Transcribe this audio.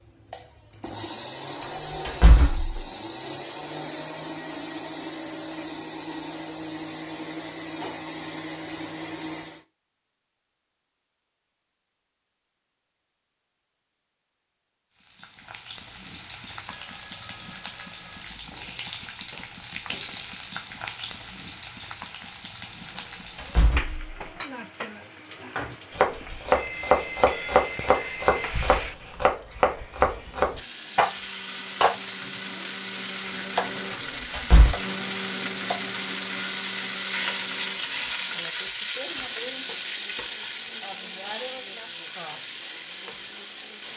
Arrivare